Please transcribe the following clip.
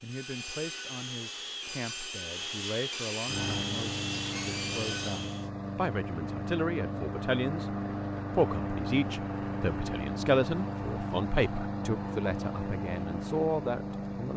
When he had been placed on his camp bed, he lay for a long time with closed eyes. 5 regiments artillery at 4 battalions, 4 companies each, 3rd battalion skeleton, 4th on paper. Took the letter up again and saw that